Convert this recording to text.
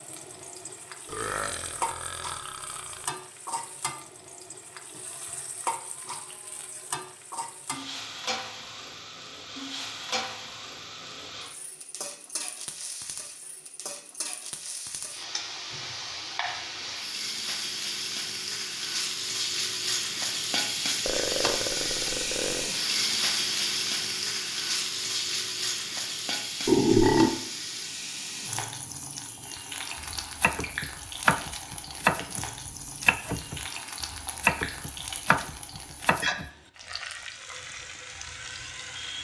(no speech)